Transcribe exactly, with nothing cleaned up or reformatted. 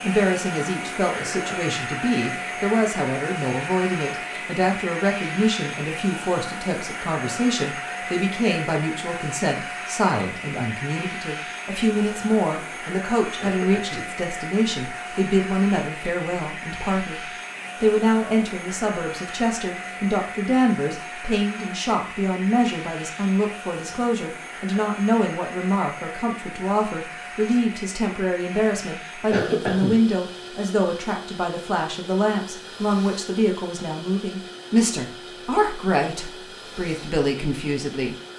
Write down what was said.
Embarrassing as each felt the situation to be, there was, however, no avoiding it, and after a recognition and a few forced attempts at conversation, they became, by mutual consent, silent and uncommunicative. A few minutes more, and the coach, having reached its destination, they bid one another farewell and parted. They were now entering the suburbs of Chester, and Doctor Danvers, pained and shocked beyond measure by this unlooked-for disclosure, and not knowing what remark or comfort to offer, relieved his temporary embarrassment by looking from the window, as though attracted by the flash of the lamps, along which the vehicle was now moving. "Mister Arkwright," breathed Billy confusedly.